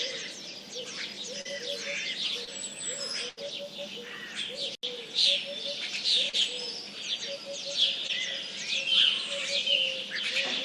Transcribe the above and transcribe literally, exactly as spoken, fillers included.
(no speech)